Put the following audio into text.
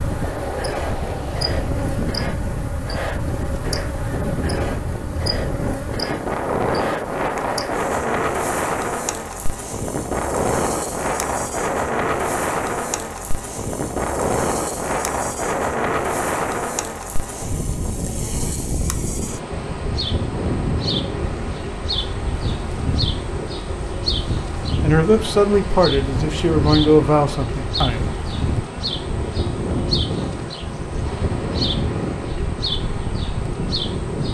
And her lips suddenly parted as if she were going to avow something kind.